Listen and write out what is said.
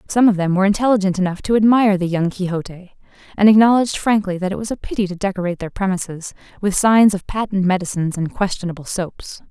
Some of them were intelligent enough to admire the young Quixote, and acknowledged frankly that it was a pity to decorate their premises with signs of patent medicines and questionable soaps.